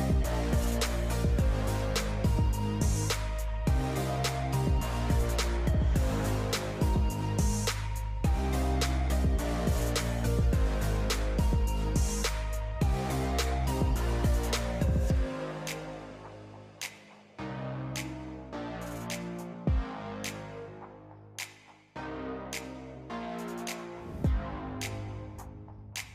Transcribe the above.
(no speech)